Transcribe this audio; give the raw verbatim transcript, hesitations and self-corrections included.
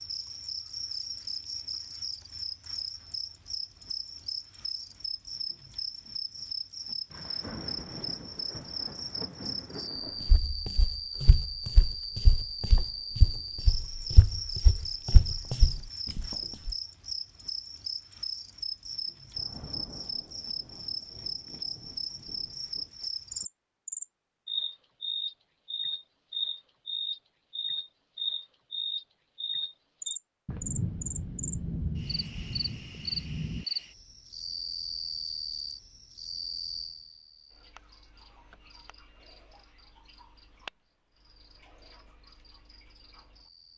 (no speech)